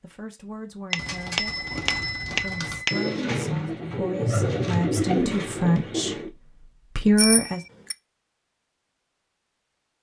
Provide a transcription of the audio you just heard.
The first words were in Arabic, then a slow, soft voice lapsed into French, pure as